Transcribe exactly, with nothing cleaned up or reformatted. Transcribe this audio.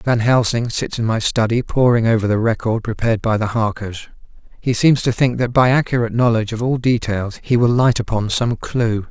Van Helsing sits in my study poring over the record prepared by the Harkers. He seems to think that by accurate knowledge of all details he will light upon some clue.